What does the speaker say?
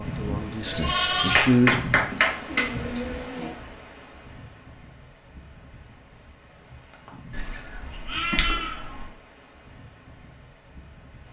The long distance. The shoes.